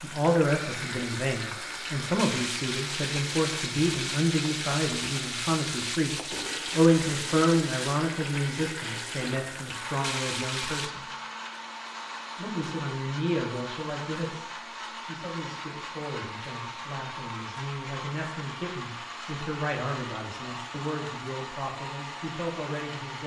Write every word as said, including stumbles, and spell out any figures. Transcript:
All their efforts had been in vain, and some of these students had been forced to beat and undignified and even comically preach, owing to the firm and ironical resistance they met from the strong-willed young person. Nobody sit on your knee or Russia like this. He suddenly skipped forward and began laughing on his knee like a nestling kitten with her right arm about his neck. The words of the old prophet, he felt already his